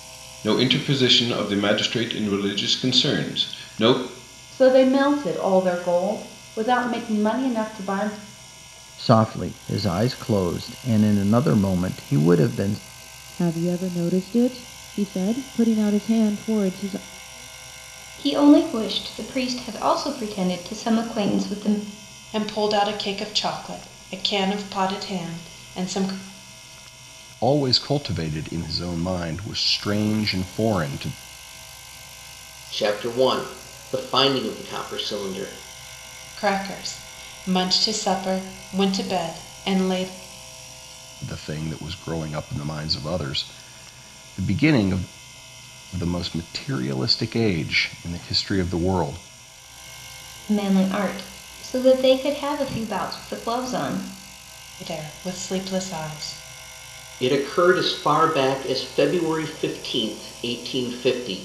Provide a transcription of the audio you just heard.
No interposition of the magistrate in religious concerns. No. So they melted all their gold without making money enough to buy. Softly, his eyes closed, and in another moment he would have been. Have you ever noticed it? He said, putting out his hand towards his. He only wished the priest had also pretended to some acquaintance with them, and pulled out a cake of chocolate, a can of potted ham, and some. Always cultivated in his own mind, was strange and foreign to. Chapter 1. The Finding of the Copper Cylinder. Crackers. Munched his supper, went to bed, and laid. The thing that was growing up in the minds of others. The beginning of the most materialistic age in the history of the world. Manly art, so that they could have a few bouts with the gloves on. There, with sleepless eyes. It occurred as far back as February 15th, 1850.